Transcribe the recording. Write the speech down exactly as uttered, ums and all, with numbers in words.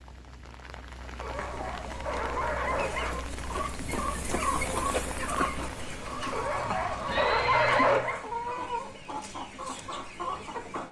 (no speech)